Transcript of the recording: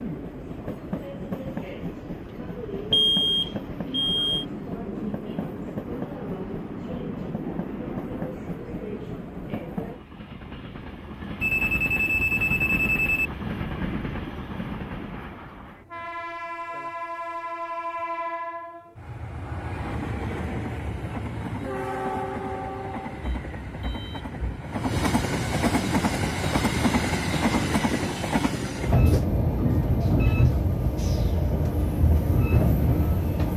(no speech)